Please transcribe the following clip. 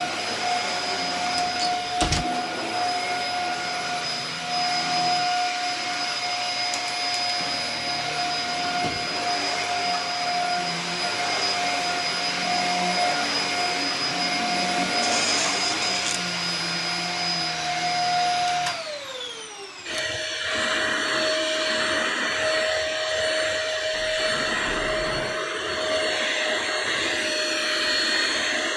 (no speech)